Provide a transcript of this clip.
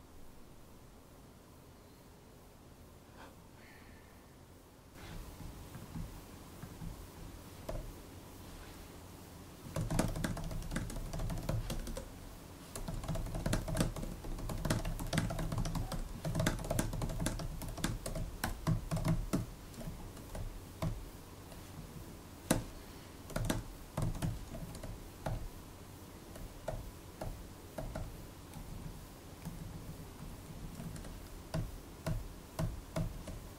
(no speech)